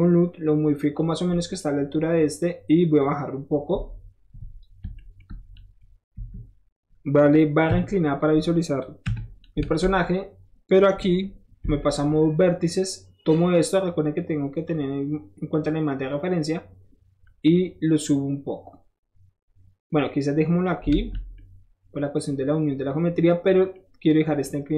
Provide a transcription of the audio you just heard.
un LUT, lo modifico más o menos que está a la altura de este y voy a bajarlo un poco. Vale, barra inclinada para visualizar mi personaje, pero aquí me pasa a modo vértices, tomo esto, recuerden que tengo que tener en cuenta la imagen de referencia y lo subo un poco. Bueno, quizás dejémoslo aquí por la cuestión de la unión de la geometría, pero quiero dejar esta inclinación